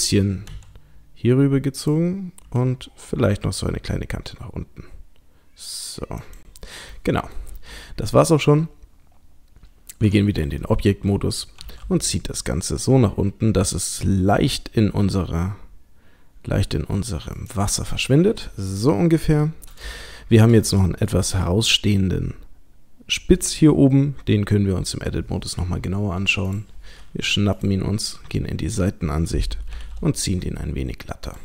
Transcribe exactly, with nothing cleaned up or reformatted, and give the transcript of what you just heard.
bisschen hier rüber gezogen und vielleicht noch so eine kleine Kante nach unten. So, genau. Das war's auch schon. Wir gehen wieder in den Objektmodus und ziehen das Ganze so nach unten, dass es leicht in unserer, leicht in unserem Wasser verschwindet. So ungefähr. Wir haben jetzt noch einen etwas herausstehenden Spitz hier oben. Den können wir uns im Edit-Modus nochmal genauer anschauen. Wir schnappen ihn uns, gehen in die Seitenansicht und ziehen den ein wenig glatter.